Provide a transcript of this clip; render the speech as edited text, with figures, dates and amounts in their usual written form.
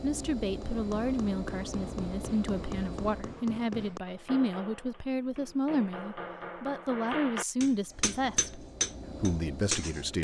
Mr. Bate put a large male Carcinus manus into a pan of water, inhabited by a female which was paired with a smaller male, but the latter was soon dispossessed, whom the investigators stated